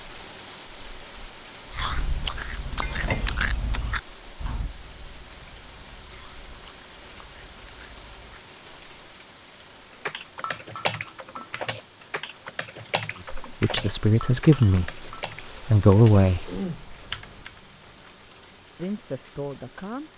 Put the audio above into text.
which the spirit has given me, and go away. Princess stole the car